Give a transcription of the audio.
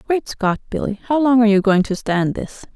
Great Scott, Billy, how long are you going to stand this?